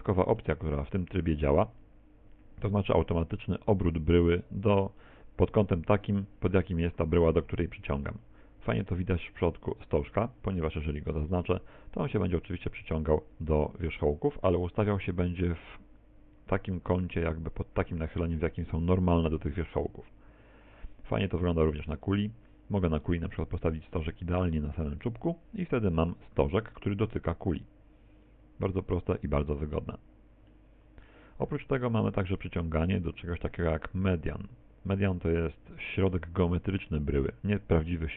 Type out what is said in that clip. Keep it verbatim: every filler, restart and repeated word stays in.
Dodatkowa opcja, która w tym trybie działa, to znaczy automatyczny obrót bryły do, pod kątem takim, pod jakim jest ta bryła, do której przyciągam. Fajnie to widać w przypadku stożka, ponieważ jeżeli go zaznaczę, to on się będzie oczywiście przyciągał do wierzchołków, ale ustawiał się będzie w takim kącie, jakby pod takim nachyleniem, w jakim są normalne do tych wierzchołków. Fajnie to wygląda również na kuli. Mogę na kuli na przykład postawić stożek idealnie na samym czubku i wtedy mam stożek, który dotyka kuli. Bardzo proste i bardzo wygodne. Oprócz tego mamy także przyciąganie do czegoś takiego jak median. Median to jest środek geometryczny bryły, nie prawdziwy